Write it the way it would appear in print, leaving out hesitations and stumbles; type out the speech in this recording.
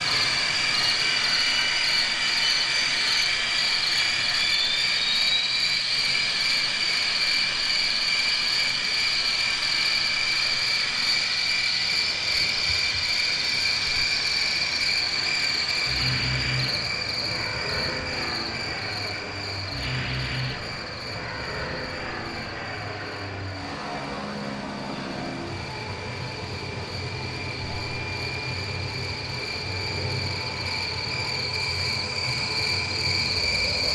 (no speech)